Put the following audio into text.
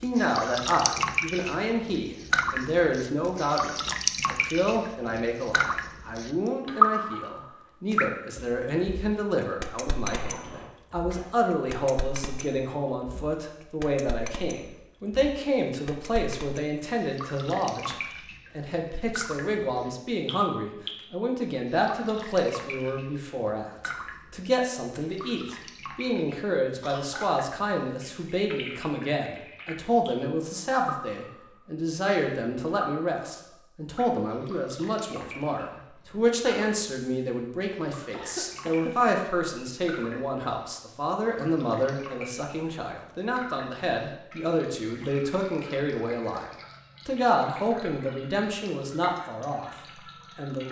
See now that I, even I am he, and there is no God with me. I kill, and I make alive. I wound, and I heal. Neither is there any can deliver out of my hand. I was utterly hopeless of getting home on foot, the way that I came. When they came to the place where they intended to lodge, and had pitched their wigwams, being hungry, I went again back to the place we were before at, to get something to eat. Being encouraged by the squaw's kindness, who bade me come again, I told them it was the Sabbath day, and desired them to let me rest, and told them I would do as much more tomorrow. To which they answered me they would break my face. There were 5 persons taken in one house, the father, and the mother, and a sucking child. They knocked on the head; the other 2 they took and carried away alive. To God, hoping the redemption was not far off, and the